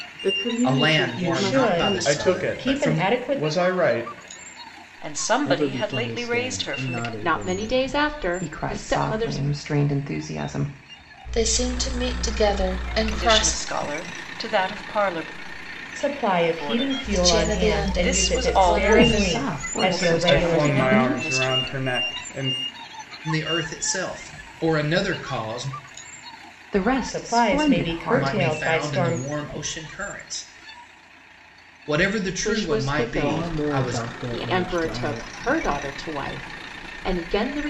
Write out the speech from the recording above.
The community. A land. You should. I took it. Keep an adequate. Was I right? And somebody had lately raised her from the... Not many days after, he cried softly in restrained enthusiasm. They seemed to meet together and cross scholar to that of parlor. Supply of heating fuel on hand. This was all very soft. I flung my arms around her neck and the earth itself, or another cause. The rest supplies may be curtailed by storm. In the warm ocean currents. Whatever the true one might be, I was. The emperor took her daughter to wife, and again the